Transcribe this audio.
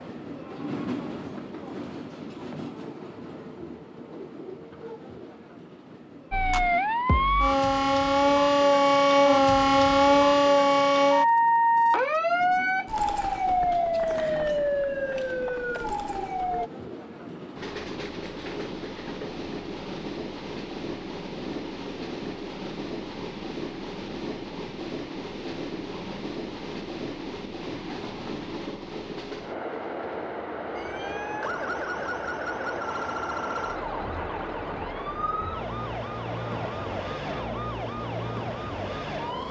(no speech)